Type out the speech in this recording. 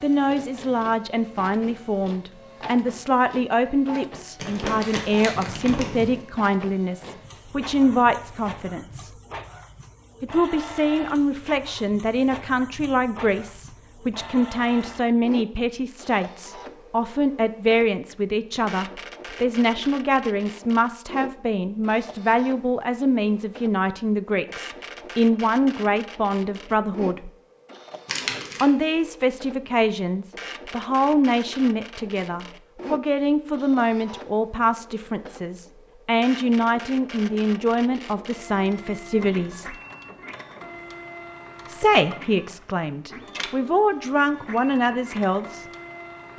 The nose is large and finely formed, and the slightly opened lips impart an air of sympathetic kindliness which invites confidence. It will be seen on reflection that in a country like Greece, which contained so many petty states, often at variance with each other, these national gatherings must have been most valuable as a means of uniting the Greeks in one great bond of brotherhood. On these festive occasions, the whole nation met together, forgetting for the moment all past differences, and uniting in the enjoyment of the same festivities. "Say," he exclaimed, "we've all drunk one another's healths."